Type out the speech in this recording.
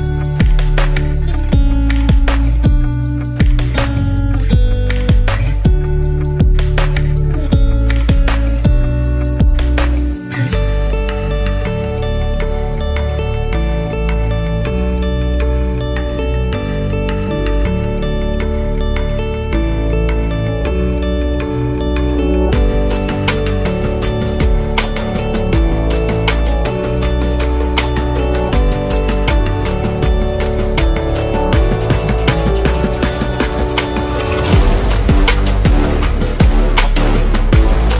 (no speech)